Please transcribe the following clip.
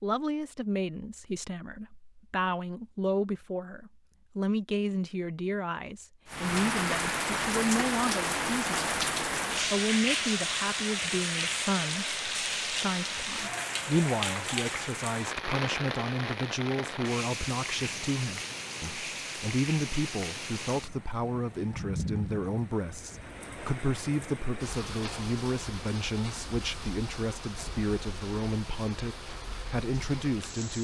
"Loveliest of maidens," he stammered, bowing low before her, "let me gaze into your dear eyes, and using them which will no longer refuse me, or will make me the happiest being the sun shines upon." Meanwhile, he exercised punishment on individuals who were obnoxious to him, and even the people who felt the power of interest in their own breasts could perceive the purpose of those numerous inventions which the interested spirit of the Roman pontiff had introduced into